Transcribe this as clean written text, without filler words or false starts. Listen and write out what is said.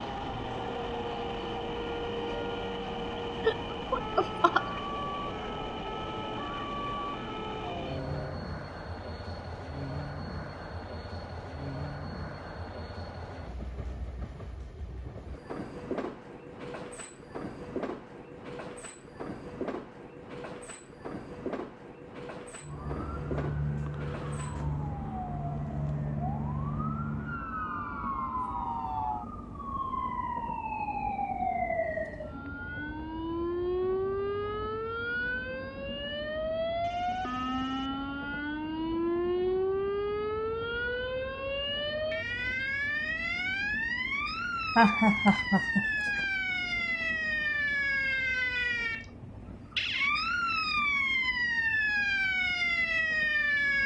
What the fuck?